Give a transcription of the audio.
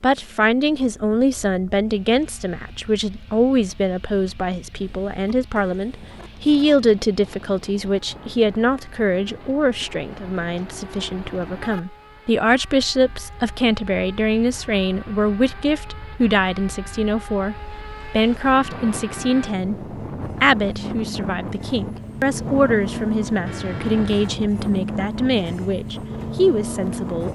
But finding his only son bent against a match which had always been opposed by his people and his parliament, he yielded to difficulties which he had not courage or strength of mind sufficient to overcome. The archbishops of Canterbury during this reign were Whitgift, who died in 1604, Bancroft in 1610, Abbott, who survived the king. Unless orders from his master could engage him to make that demand which, he was sensible,